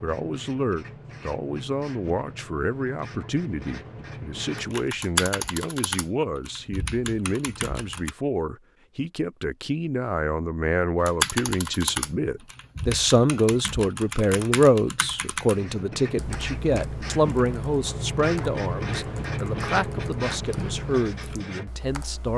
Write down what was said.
but always alert, always on the watch for every opportunity. In a situation that, young as he was, he had been in many times before, he kept a keen eye on the man while appearing to submit. This sum goes toward repairing the roads, according to the ticket which you get. The slumbering host sprang to arms, and the crack of the musket was heard through the intense dark